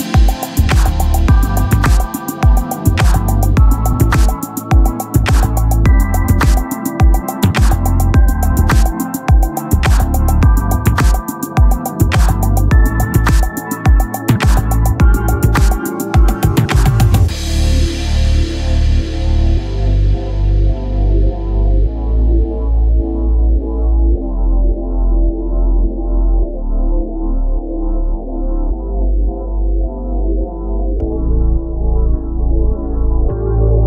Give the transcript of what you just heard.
(no speech)